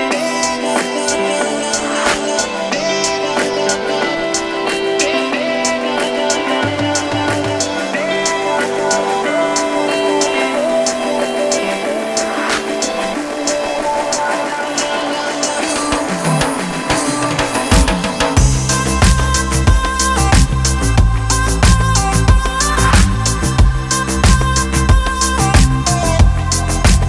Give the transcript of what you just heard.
(no speech)